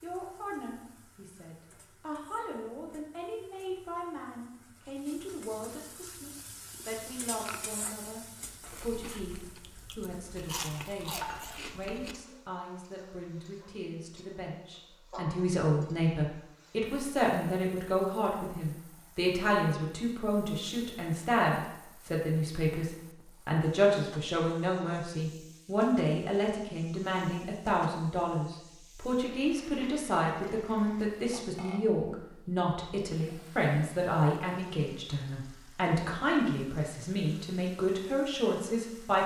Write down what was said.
Your Honour, he said, a higher law than any made by man came into the world at Christmas, that we loved one another. Portuguese, who had stood at their gate, raised eyes that brimmed with tears to the bench and to his old neighbour. It was certain that it would go hard with him. The Italians were too prone to shoot and stab, said the newspapers, and the judges were showing no mercy. One day a letter came demanding $1,000. Portuguese put it aside with the comment that this was New York, not Italy. Friends, that I am engaged to her, and kindly presses me to make good her assurances by